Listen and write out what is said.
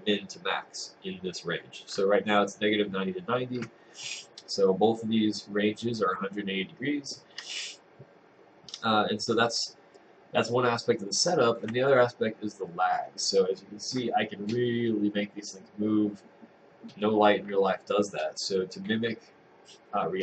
min to max in this range. So right now it's negative 90 to 90. So both of these ranges are 180 degrees. And so that's one aspect of the setup, and the other aspect is the lag. So as you can see, I can really make these things move. No light in real life does that. So to mimic reality,